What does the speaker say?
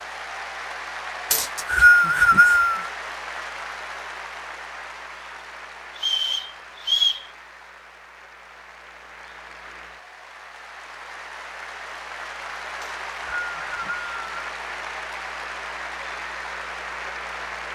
(no speech)